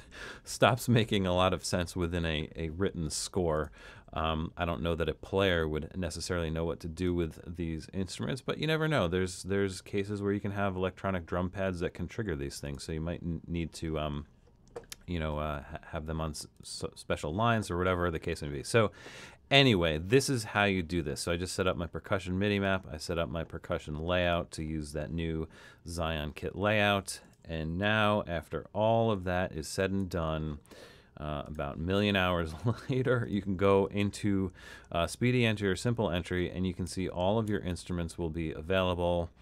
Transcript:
stops making a lot of sense within a written score. I don't know that a player would necessarily know what to do with these instruments, but you never know. There's cases where you can have electronic drum pads that can trigger these things, so you might need to have them on special lines or whatever the case may be. So anyway, this is how you do this. So I just set up my percussion MIDI map. I set up my percussion layout to use that new Zion kit layout. And now, after all of that is said and done, about 1 million hours later, you can go into Speedy Entry or Simple Entry, and you can see all of your instruments will be available.